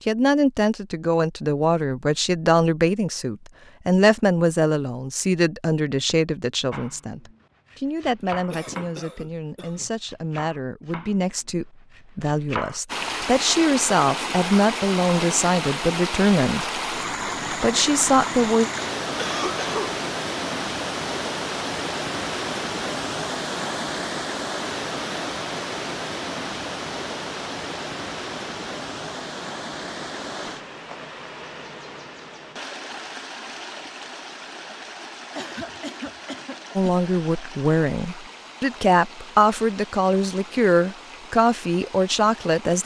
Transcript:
She had not intended to go into the water, but she had donned her bathing suit and left Mademoiselle alone, seated under the shade of the children's tent. She knew that Madame Ratignolle's opinion in such a matter would be next to valueless, that she herself had not alone decided but determined. But she sought the work. No longer worth wearing. The cap offered the callers liqueur, coffee, or chocolate as